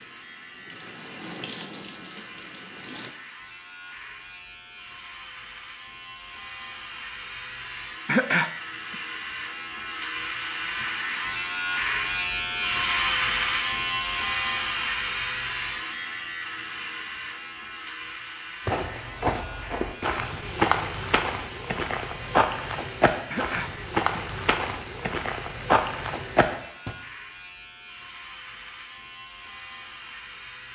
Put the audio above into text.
(no speech)